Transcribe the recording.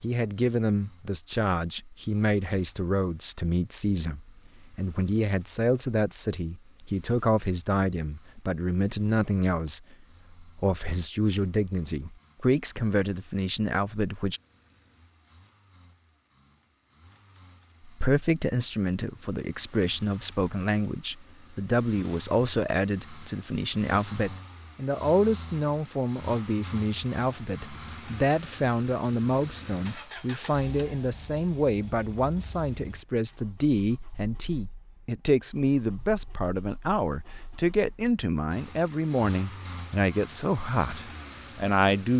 he had given them this charge, he made haste to Rhodes to meet Caesar. And when he had sailed to that city, he took off his diadem, but remitted nothing else of his usual dignity. Greeks converted the Phoenician alphabet, which perfect instrument for the expression of spoken language. The W was also added to the Phoenician alphabet. In the oldest known form of the Phoenician alphabet, that found on the milestone, we find it in the same way, but one sign to express the D and T. It takes me the best part of an hour to get into mine every morning, and I get so hot, and I do